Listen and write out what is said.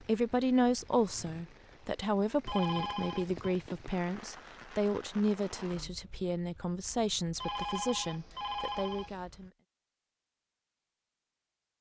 Everybody knows also that however poignant may be the grief of parents, they ought never to let it appear in their conversations with the physician that they regard him